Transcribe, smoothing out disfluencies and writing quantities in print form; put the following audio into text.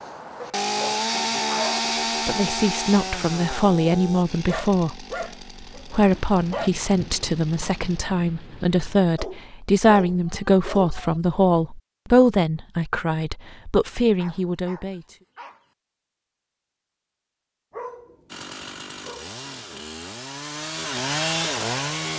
But they ceased not from their folly any more than before. Whereupon he sent to them a second time, and a third, desiring them to go forth from the hall. Go then, I cried, but fearing he would obey.